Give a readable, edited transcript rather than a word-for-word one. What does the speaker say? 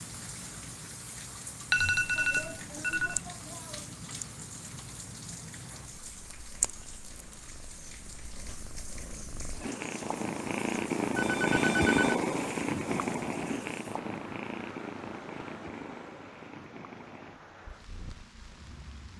(no speech)